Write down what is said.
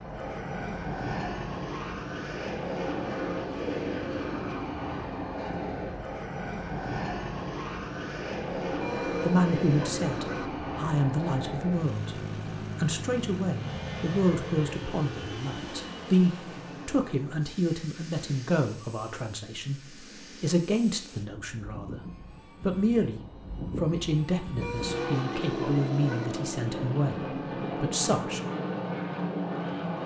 The man who had said, "I am the light of the world," and straightway the world burst upon him in light. The "took him and healed him and let him go" of our translation is against the notion rather, but merely from its indefiniteness being capable of meaning that he sent him away. But such